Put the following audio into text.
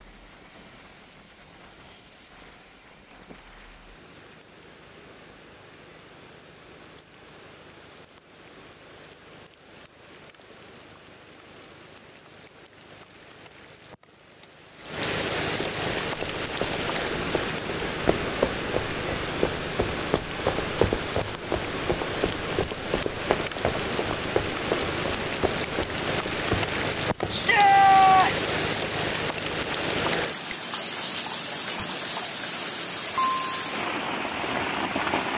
(no speech)